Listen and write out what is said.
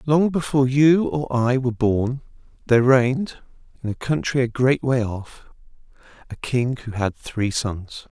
Long before you or I were born, there reigned, in a country a great way off, a king who had 3 sons.